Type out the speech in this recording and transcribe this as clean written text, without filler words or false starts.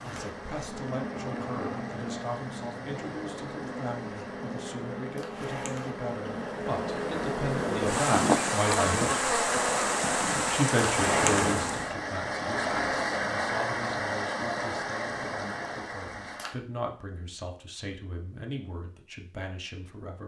It's a pestilential curve that has got himself introduced into the family, and the sooner we get rid of him, the better. But, independently of that, my wife, she ventured for an instant to Patsy's and saw that his eyes were glistening behind the curtains, did not bring herself to say to him any word that should banish him forever.